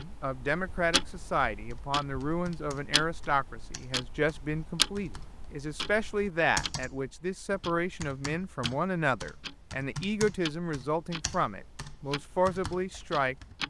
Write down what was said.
of democratic society upon the ruins of an aristocracy has just been completed is especially that at which this separation of men from one another, and the egotism resulting from it, most forcibly strike